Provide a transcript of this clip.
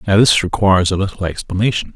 Now this requires a little explanation.